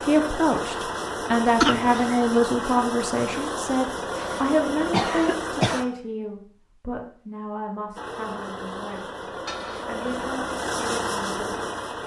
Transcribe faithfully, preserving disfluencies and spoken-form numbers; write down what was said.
He approached, and after having a little conversation, said, "I have many things to say to you, but now I must travel away." And he